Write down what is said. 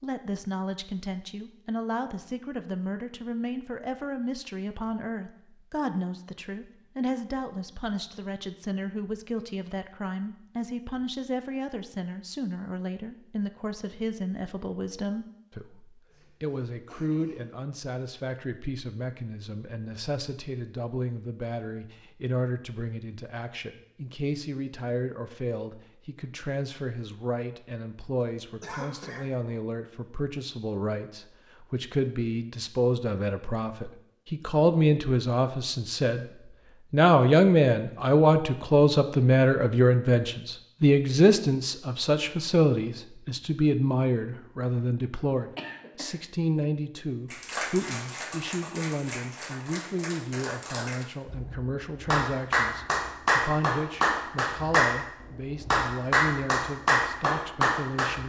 Let this knowledge content you, and allow the secret of the murder to remain forever a mystery upon earth. God knows the truth, and has doubtless punished the wretched sinner who was guilty of that crime, as he punishes every other sinner sooner or later, in the course of his ineffable wisdom. 2. It was a crude and unsatisfactory piece of mechanism and necessitated doubling of the battery in order to bring it into action. In case he retired or failed, he could transfer his right, and employees were constantly on the alert for purchasable rights, which could be disposed of at a profit. He called me into his office and said, "Now, young man, I want to close up the matter of your inventions. The existence of such facilities is to be admired rather than deplored." 1692, Houghton issued in London a weekly review of financial and commercial transactions, upon which Macaulay based a lively narrative of stock speculation